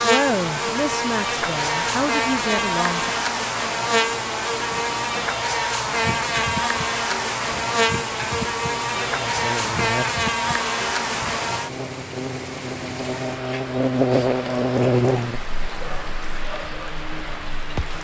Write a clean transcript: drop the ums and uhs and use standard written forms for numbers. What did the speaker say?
Well, Miss Maxwell, how did you get along?